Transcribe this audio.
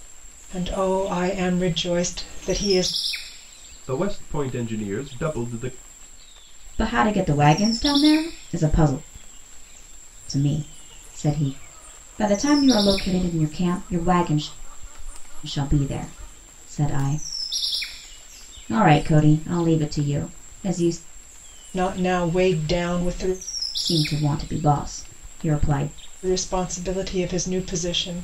And oh, I am rejoiced that he is... The West Point engineers doubled the... But how to get the wagons down there is a puzzle. To me, said he. By the time you are located in your camp, your wagons shall be there, said I. All right, Cody, I'll leave it to you, as you... Not now weighed down with the... Seem to want to be boss, he replied. The responsibility of his new position.